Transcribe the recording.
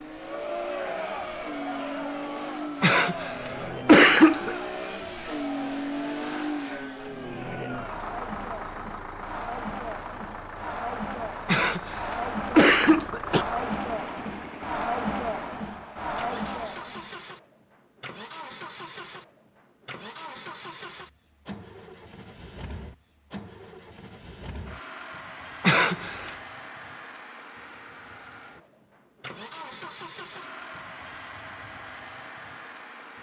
(no speech)